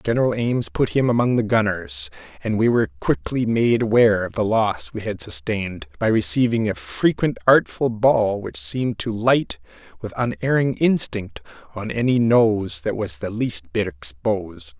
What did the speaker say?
General Ames put him among the gunners, and we were quickly made aware of the loss we had sustained by receiving a frequent artful ball which seemed to light with unerring instinct on any nose that was the least bit exposed.